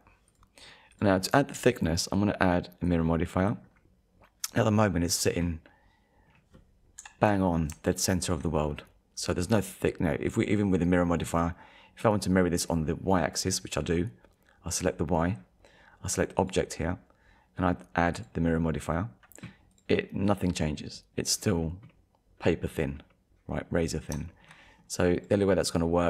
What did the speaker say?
Now to add the thickness, I'm going to add a mirror modifier. At the moment it's sitting bang on dead center of the world, so there's no thickness. Even with a mirror modifier, if I want to mirror this on the y-axis, which I do, I'll select the y, I'll select object here, and I add the mirror modifier. Nothing changes. It's still paper thin, right, razor thin. So the only way that's going to work